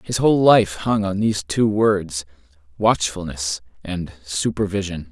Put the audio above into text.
His whole life hung on these two words, watchfulness and supervision.